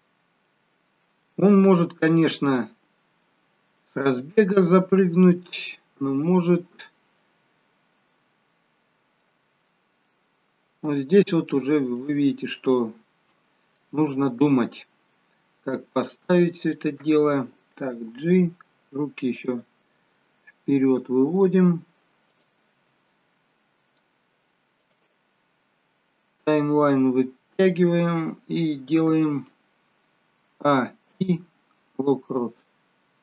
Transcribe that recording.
Он может, конечно, с разбега запрыгнуть, но может вот здесь вот уже вы видите, что нужно думать, как поставить все это дело. Так, G, руки еще вперед выводим. Таймлайн вытягиваем и делаем и локрот.